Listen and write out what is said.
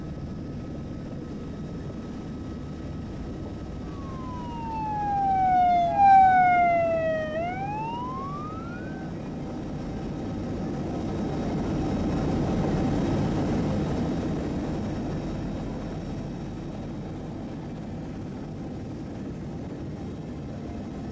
(no speech)